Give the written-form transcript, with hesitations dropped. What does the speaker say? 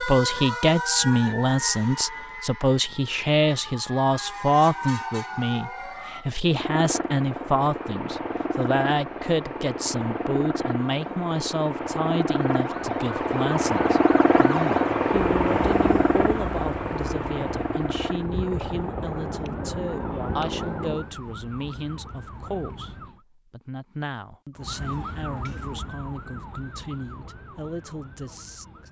Suppose he gets me lessons. Suppose he shares his lost farthings with me, if he has any farthings, so that I could get some boots and make myself tidy enough to give lessons. He already knew all about Lizaveta, and she knew him a little too. I shall go to Razumihin's, of course, but not now. The same errand, Raskolnikov continued, a little